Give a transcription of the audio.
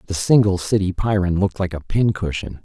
The single-city Pyron looked like a pincushion.